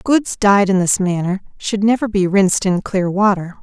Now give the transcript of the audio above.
Goods dyed in this manner should never be rinsed in clear water.